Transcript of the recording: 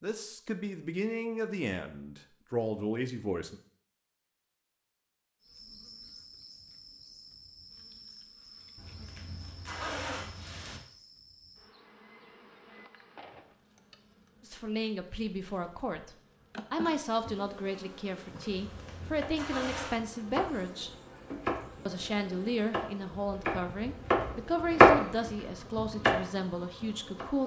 This could be the beginning of the end, drawled a lazy voice. For laying a plea before a court. I myself do not greatly care for tea, for I think it an expensive beverage. It was a chandelier in a holland covering, the covering so dusty as closely to resemble a huge cocoon